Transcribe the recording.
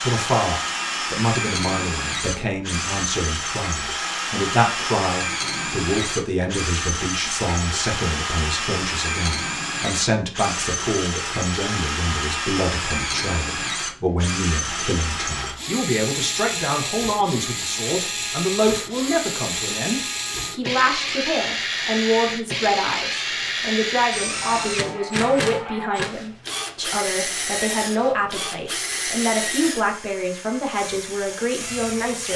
From afar, it might have been a mile away, there came an answering cry, and with that cry, the wolf at the end of his babiche thong settled upon his haunches again, and sent back the call that comes only when there is blood upon the trail, or when near killing time. You'll be able to strike down whole armies with the sword, and the loaf will never come to an end. He lashed with hair, and rolled his red eyes, and the dragon opposite was no whit behind him, other that they had no appetite, and that a few blackberries from the hedges were a great deal nicer